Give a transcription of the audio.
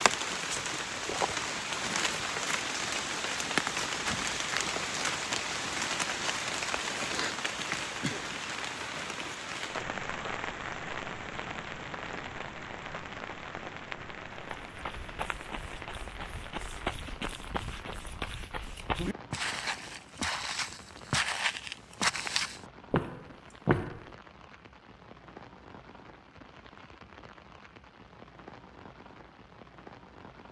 (no speech)